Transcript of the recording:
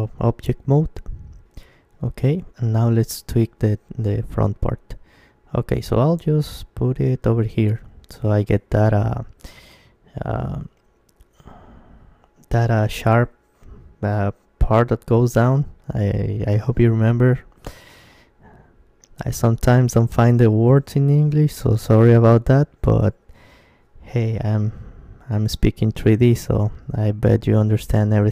object mode. Okay, and now let's tweak the front part. Okay, so I'll just put it over here, so I get that sharp part that goes down. I hope you remember. I sometimes don't find the words in English, so sorry about that, but hey, I'm speaking 3D, so I bet you understand everything.